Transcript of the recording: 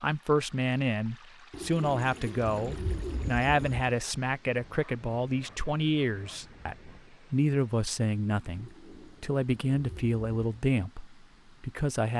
I'm first man in. Soon I'll have to go. And I haven't had a smack at a cricket ball these 20 years. Neither of us saying nothing, till I began to feel a little damp, because I had